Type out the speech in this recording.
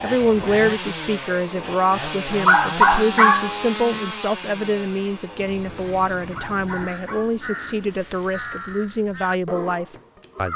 Everyone glared at the speaker as if wroth with him for proposing so simple and self-evident a means of getting at the water at a time when they had only succeeded at the risk of losing a valuable life.